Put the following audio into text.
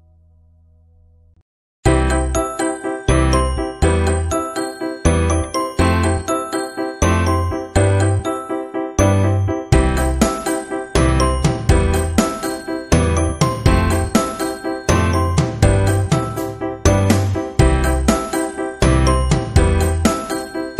(no speech)